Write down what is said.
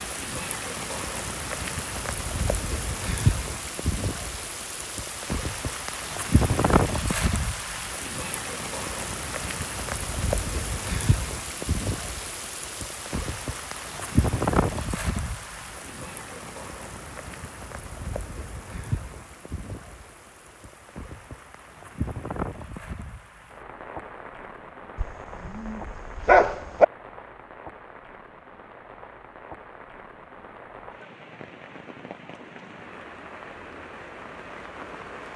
(no speech)